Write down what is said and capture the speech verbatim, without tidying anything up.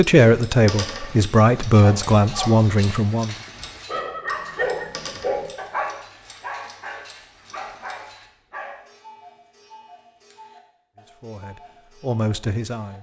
The chair at the table, his bright bird's glance wandering from one. His forehead, almost to his eyes.